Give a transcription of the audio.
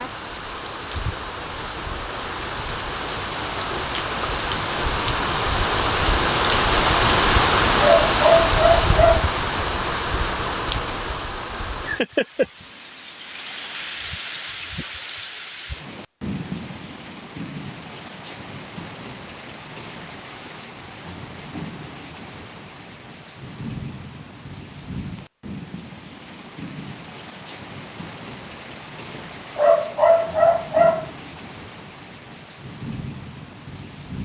(no speech)